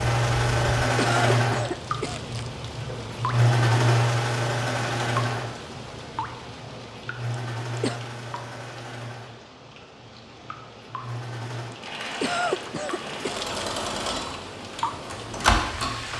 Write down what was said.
(no speech)